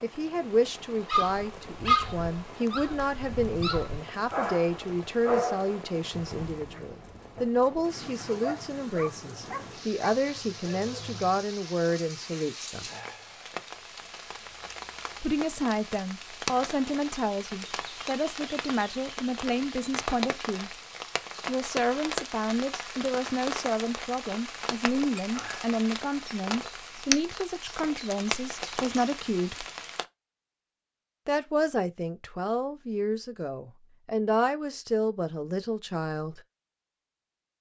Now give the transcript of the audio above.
If he had wished to reply to each one, he would not have been able in half a day to return the salutations individually. The nobles he salutes and embraces, the others he commends to God in a word and salutes them. Putting aside, then, all sentimentality, let us look at the matter from a plain business point of view. Where servants abounded and there was no servant problem, as in England and on the Continent, the need for such contrivances was not acute. That was, I think, 12 years ago, and I was still but a little child.